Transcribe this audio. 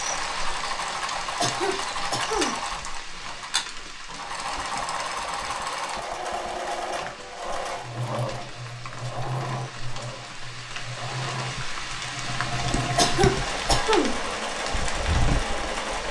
(no speech)